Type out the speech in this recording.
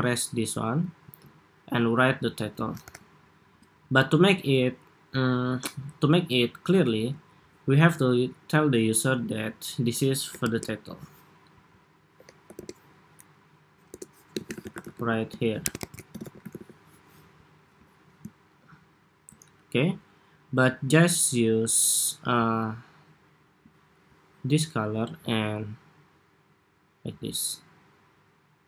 press this one and write the title. But to make it clearly, we have to tell the user that this is for the title right here. Okay, but just use this color and like this.